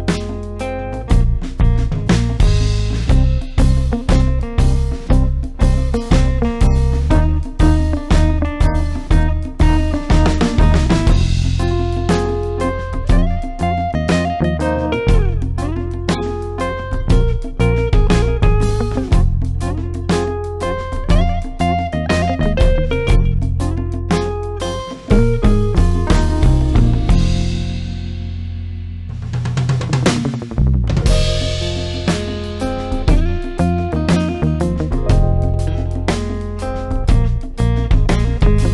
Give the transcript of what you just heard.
(no speech)